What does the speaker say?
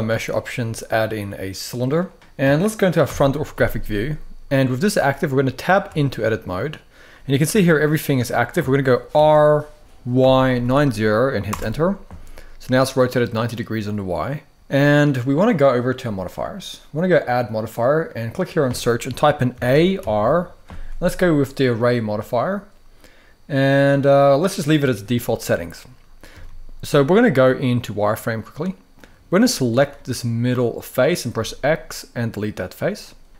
mesh options, add in a cylinder. And let's go into our front orthographic view. And with this active, we're going to tap into edit mode. And you can see here, everything is active. We're going to go RY90 and hit enter. So now it's rotated 90 degrees on the Y. And we want to go over to our modifiers. We want to go add modifier and click here on search and type in AR. Let's go with the array modifier. And let's just leave it as default settings. So we're going to go into wireframe quickly. We're going to select this middle face and press X and delete that face.